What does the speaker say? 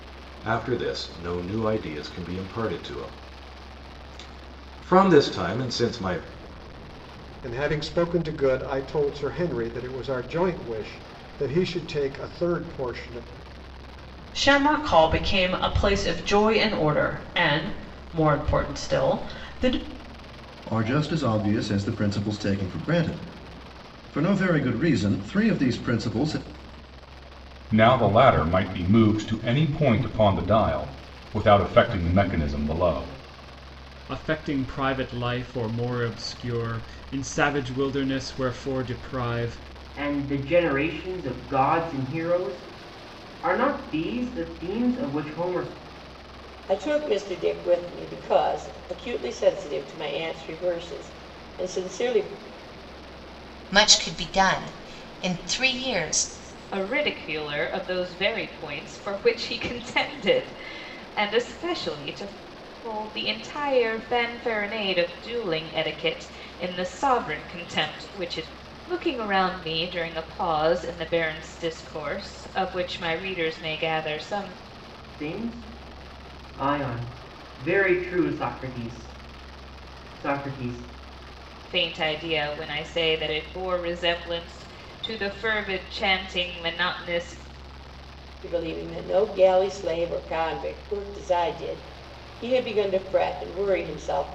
After this, no new ideas can be imparted to him. From this time, and since my... And having spoken to Good, I told Sir Henry that it was our joint wish that he should take a third portion of... Shamrock Hall became a place of joy and order, and, more important still, are just as obvious as the principles taken for granted. For no very good reason, 3 of these principles... Now the ladder might be moved to any point upon the dial, without affecting the mechanism below. Affecting private life or more obscure, in savage wilderness wherefore deprive. And the generations of gods and heroes? Are not these the themes of which Homer... I took Mr. Dick with me because, acutely sensitive to my aunt's reverses, and sincerely... Much could be done. In 3 years... A ridiculer of those very points for which he contended, and especially to hold the entire fanfaronade of dueling etiquette in the sovereign contempt which it... Looking around me during a pause in the Baron's discourse, of which my readers may gather some things. Ion. Very true, Socrates. Socrates. Faint idea when I say that it bore resemblance to the fervid, chanting, monotonous... Believing that no galley slave or convict worked as I did, he had begun to fret and worry himself